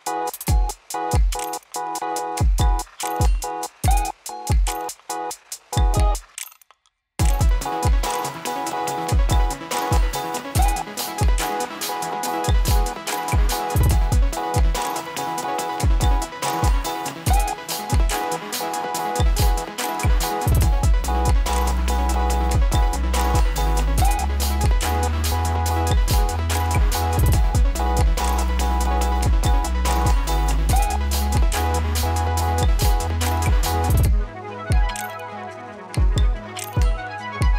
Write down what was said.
(no speech)